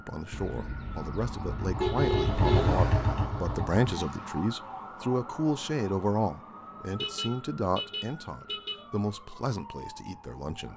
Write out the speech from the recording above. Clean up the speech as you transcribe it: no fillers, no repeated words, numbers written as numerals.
on the shore, while the rest of it lay quietly on the water. But the branches of the trees threw a cool shade over all, and it seemed to Dot and Tot the most pleasant place to eat their luncheon.